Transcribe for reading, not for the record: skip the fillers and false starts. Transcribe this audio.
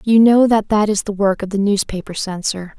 You know that is the work of the newspaper censor.